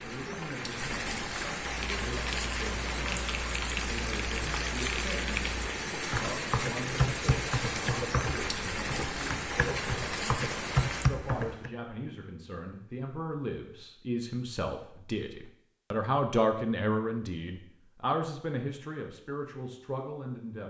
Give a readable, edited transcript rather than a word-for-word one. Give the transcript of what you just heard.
So far as the Japanese are concerned, the Emperor lives, is himself deity. No matter how dark an era indeed, ours has been a history of spiritual struggle and endeavor.